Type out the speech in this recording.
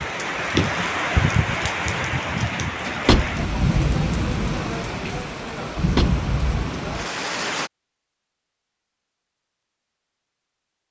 (no speech)